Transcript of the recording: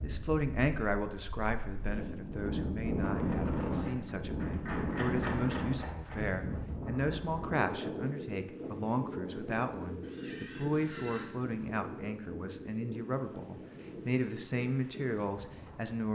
This floating anchor I will describe for the benefit of those who may not have seen such a thing, for it is a most useful affair, and no small craft should undertake a long cruise without one. The buoy for floating out an anchor was an india rubber ball, made of the same materials as an